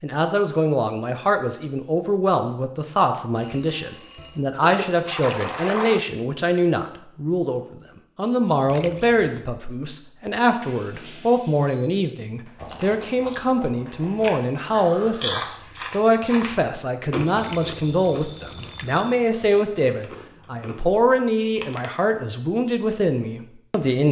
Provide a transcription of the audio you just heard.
and as I was going along, my heart was even overwhelmed with the thoughts of my condition, and that I should have children, and a nation which I knew not ruled over them. On the morrow they buried the papoose, and afterward, both morning and evening, there came a company to mourn and howl with her, though I confess I could not much condole with them. Now may I say with David, I am poor and needy, and my heart is wounded within me. The